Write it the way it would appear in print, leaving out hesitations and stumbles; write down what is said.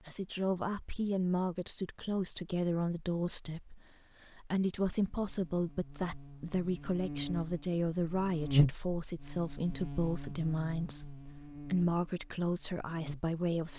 As he drove up, he and Margaret stood close together on the doorstep, and it was impossible but that the recollection of the day of the riot should force itself into both their minds, and Margaret closed her eyes by way of